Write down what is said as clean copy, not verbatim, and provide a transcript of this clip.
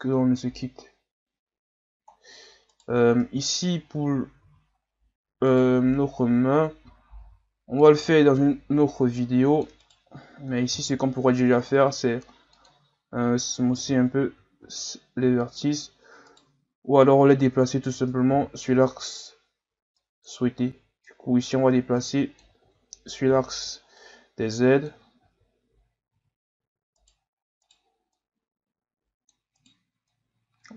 qu'on se quitte. Ici pour notre main, on va le faire dans une autre vidéo, mais ici ce qu'on pourrait déjà faire, c'est smousser un peu les vertices, ou alors les déplacer tout simplement sur l'axe souhaité. Du coup ici on va déplacer sur l'axe des Z.